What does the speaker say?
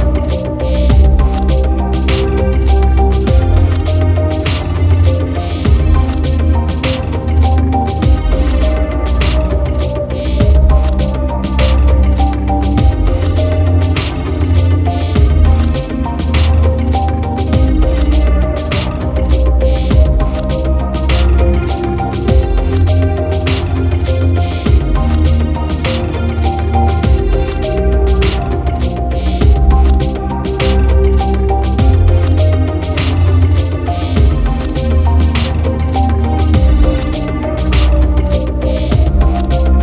(no speech)